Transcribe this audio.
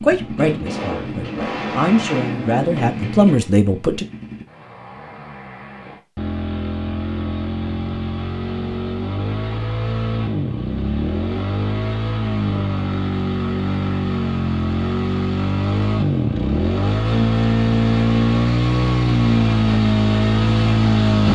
Quite right, Miss Hall, quite right. I'm sure you'd rather have the plumber's label put to...